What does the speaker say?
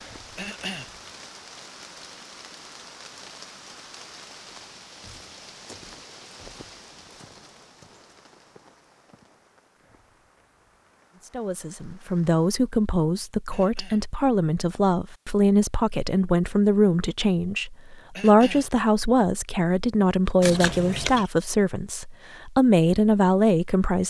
Stoicism from those who composed the court and parliament of love. Flew in his pocket and went from the room to change. Large as the house was, Kara did not employ a regular staff of servants. A maid and a valet comprised